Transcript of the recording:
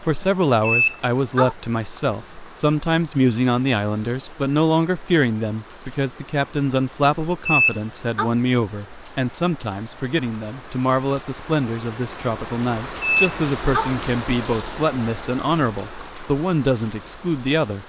For several hours I was left to myself, sometimes musing on the islanders, but no longer fearing them, because the captain's unflappable confidence had won me over, and sometimes forgetting them to marvel at the splendors of this tropical night. Just as a person can be both gluttonous and honorable, the one doesn't exclude the other.